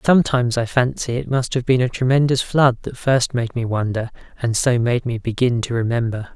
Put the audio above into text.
Sometimes I fancy it must have been a tremendous flood that first made me wonder, and so made me begin to remember.